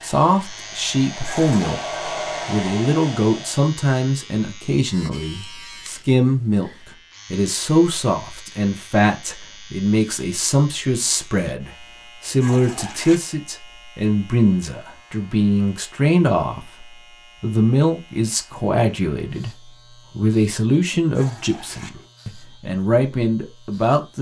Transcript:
Soft sheep whole milk with a little goat sometimes and occasionally. Skim milk. It is so soft and fat it makes a sumptuous spread, similar to Tilsit and Brinza. After being strained off, the milk is coagulated with a solution of gypsum and ripened about the